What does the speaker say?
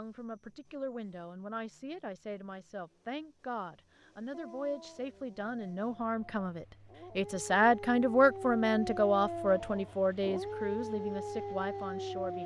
from a particular window, and when I see it, I say to myself, thank God, another voyage safely done and no harm come of it. It's a sad kind of work for a man to go off for a 24 days cruise, leaving the sick wife on shore behind.